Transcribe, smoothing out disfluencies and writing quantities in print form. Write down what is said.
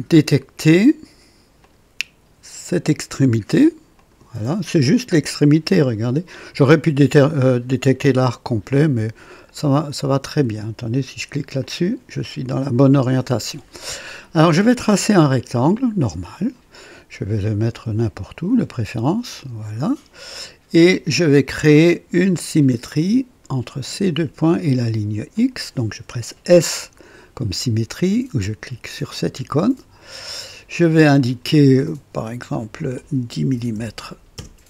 détecter cette extrémité. Voilà, c'est juste l'extrémité, regardez. J'aurais pu détecter l'arc complet, mais ça va très bien. Attendez, si je clique là-dessus, je suis dans la bonne orientation. Alors, je vais tracer un rectangle normal. Je vais le mettre n'importe où, de préférence. Voilà. Et je vais créer une symétrie entre ces deux points et la ligne X. Donc, je presse S comme symétrie, ou je clique sur cette icône. Je vais indiquer, par exemple, 10 mm